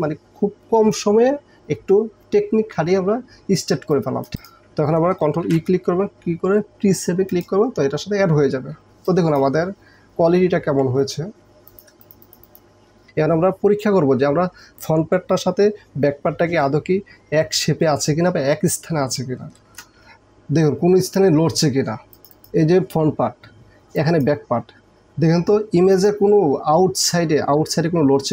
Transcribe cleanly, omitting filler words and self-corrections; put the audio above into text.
মানে খুব কম সময়ে একটু টেকনিক খাটিয়ে আমরা স্টার্ট করে ফেলাম। তখন আমরা কন্ট্রোল ই ক্লিক করবো, কি করে প্রিসেভে ক্লিক করবো, তো এটার সাথে অ্যাড হয়ে যাবে। তো দেখুন আমাদের কোয়ালিটিটা কেমন হয়েছে। এবার আমরা পরীক্ষা করব যে আমরা ফ্রন্ট পার্টটার সাথে ব্যাক পার্টটা কি আদৌ কি এক শেপে আছে কিনা বা এক স্থানে আছে কিনা। দেখুন কোনো স্থানে লড়ছে কিনা। এই যে ফ্রন্ট পার্ট, এখানে ব্যাক পার্ট, দেখুন তো ইমেজে কোনো আউটসাইডে কোনো লড়ছে